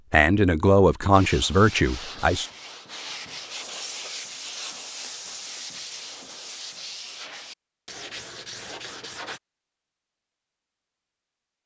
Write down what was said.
and in a glow of conscious virtue, I